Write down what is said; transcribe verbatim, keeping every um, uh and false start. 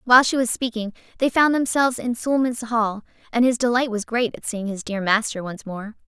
While she was speaking, they found themselves in Suleiman's hall, and his delight was great at seeing his dear master once more.